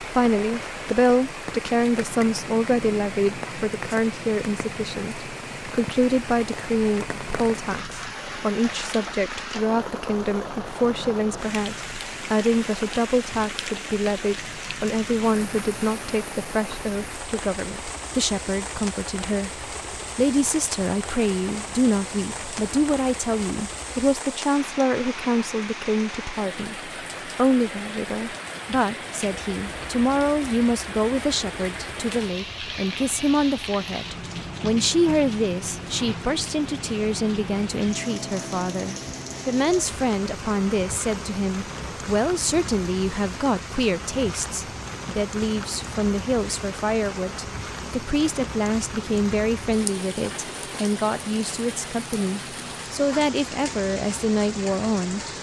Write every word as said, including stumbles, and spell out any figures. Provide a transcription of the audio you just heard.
Finally, the bill, declaring the sums already levied for the current year insufficient, concluded by decreeing a poll tax on each subject throughout the kingdom of four shillings per head, adding that a double tax would be levied on everyone who did not take the fresh oath to government. The shepherd comforted her. Lady sister, I pray you, do not weep, but do what I tell you. It was the Chancellor who counselled the king to pardon. Only that, widow. But, said he, tomorrow you must go with the shepherd to the lake and kiss him on the forehead. When she heard this, she burst into tears and began to entreat her father. The man's friend upon this said to him, Well, certainly you have got queer tastes. Dead leaves from the hills for firewood. The priest at last became very friendly with it, and got used to its company, so that if ever, as the night wore on,